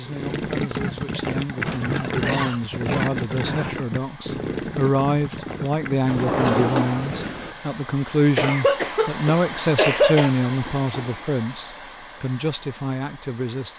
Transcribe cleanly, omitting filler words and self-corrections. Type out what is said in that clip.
Proposals which the Anglican divines regarded as heterodox arrived, like the Anglican divines, at the conclusion that no excessive tyranny on the part of the prince can justify active resistance